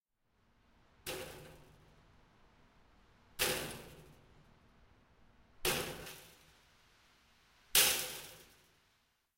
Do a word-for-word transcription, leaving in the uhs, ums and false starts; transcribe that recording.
(no speech)